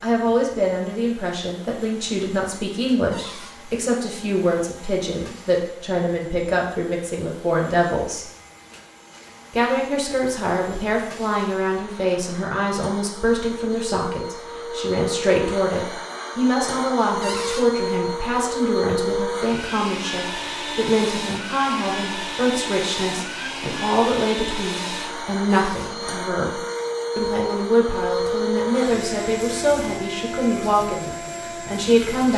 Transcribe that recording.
I have always been under the impression that Ling Chu did not speak English, except a few words of Pidgin that Chinamen pick up through mixing with foreign devils. Gathering her skirts higher, with hair flying around her face and her eyes almost bursting from their sockets, she ran straight toward it. He must not allow her to torture him past endurance with her full comradeship that meant to him high heaven, earth's richness, and all that lay between, and nothing to her. Been playing on the woodpile, told him that Miller said they were so heavy she couldn't walk in them, and she had come back